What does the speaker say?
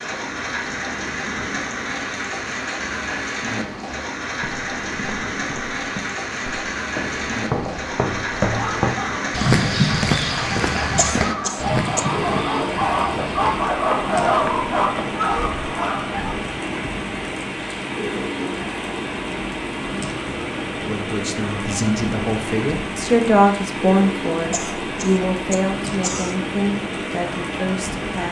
Your dog is born for it. You will fail to make anything that he first has.